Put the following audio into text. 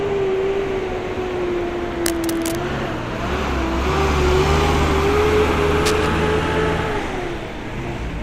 (no speech)